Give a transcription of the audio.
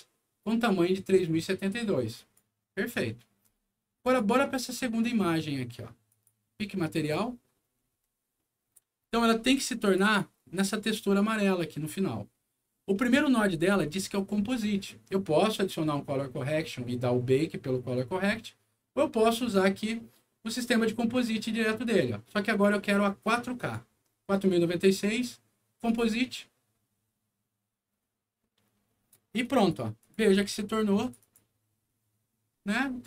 com tamanho de 3072. Perfeito. Agora, bora para essa segunda imagem aqui, ó. Pique material. Então, ela tem que se tornar nessa textura amarela aqui no final. O primeiro node dela diz que é o Composite. Eu posso adicionar um Color Correction e dar o Bake pelo Color Correct, ou eu posso usar aqui o sistema de Composite direto dele, ó. Só que agora eu quero a 4K. 4096, Composite. E pronto, ó. Veja que se tornou, né?